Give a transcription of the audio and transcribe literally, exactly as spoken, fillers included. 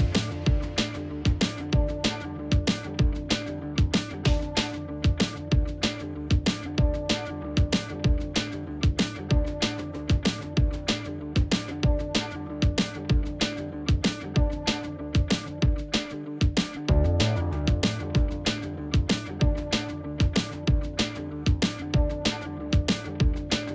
(no speech)